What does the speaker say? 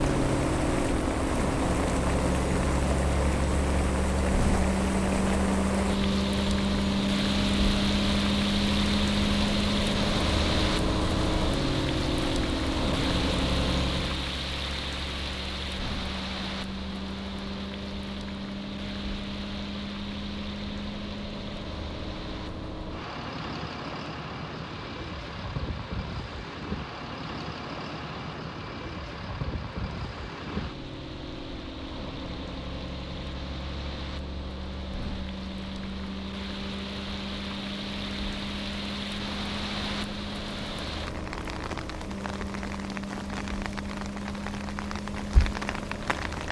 (no speech)